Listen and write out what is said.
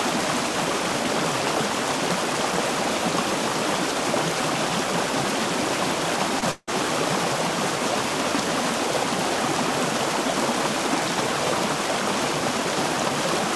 (no speech)